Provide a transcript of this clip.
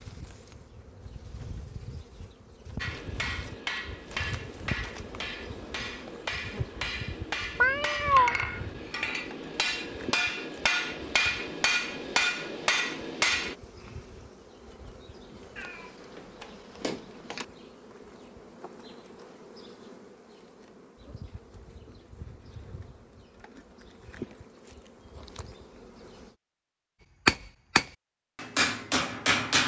(no speech)